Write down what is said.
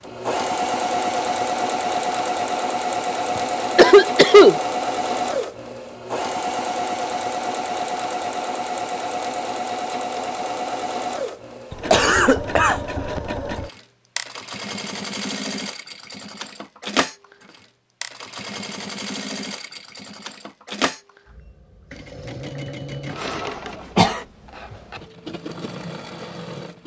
(no speech)